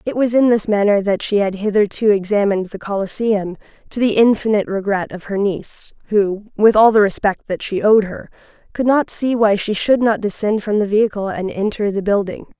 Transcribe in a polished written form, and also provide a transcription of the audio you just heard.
It was in this manner that she had hitherto examined the Colosseum, to the infinite regret of her niece, who, with all the respect that she owed her, could not see why she should not descend from the vehicle and enter the building.